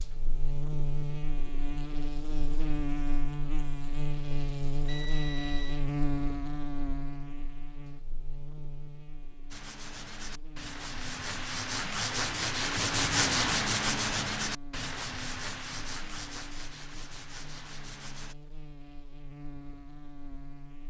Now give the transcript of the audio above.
(no speech)